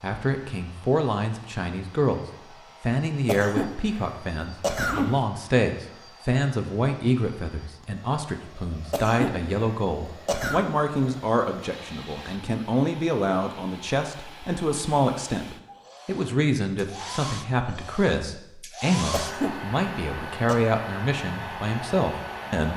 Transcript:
After it came 4 lines of Chinese girls, fanning the air with peacock fans and long stays. Fans of white egret feathers and ostrich plumes dyed a yellow gold. White markings are objectionable and can only be allowed on the chest and to a small extent. It was reasoned if something happened to Chris, Amos might be able to carry out their mission by himself. And